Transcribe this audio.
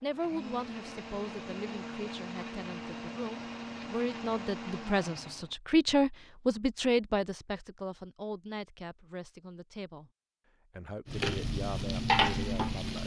Never would one have supposed that a living creature had tenanted the room, were it not that the presence of such a creature was betrayed by the spectacle of an old nightcap resting on the table. En hör upp till det, ja, men jag